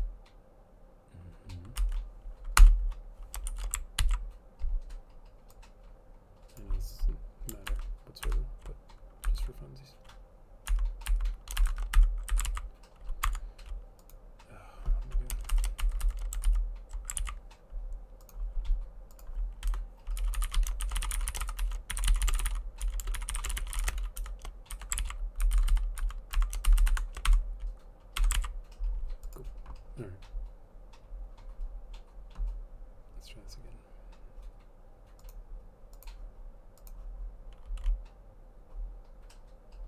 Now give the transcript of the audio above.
And this doesn't matter whatsoever, but just for funsies. All right. Let's try this again.